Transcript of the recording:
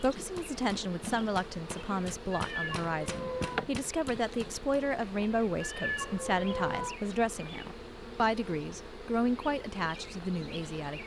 Focusing his attention with some reluctance upon this blot on the horizon, he discovered that the exploiter of rainbow waistcoats and satin ties was addressing him, by degrees growing quite attached to the new Asiatic